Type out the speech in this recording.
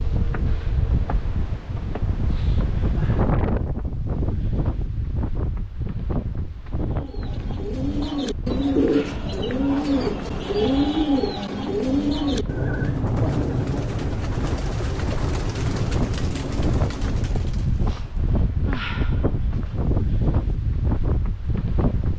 (no speech)